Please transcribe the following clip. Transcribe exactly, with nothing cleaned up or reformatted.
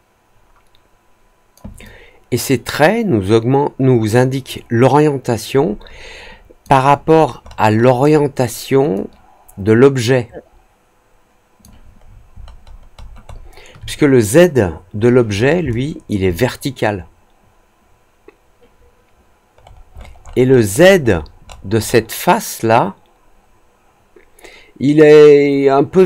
Et ces traits nous augmentent, nous indiquent l'orientation par rapport à l'orientation de l'objet. Puisque le Z de l'objet, lui, il est vertical. Et le Z de cette face-là, il est un peu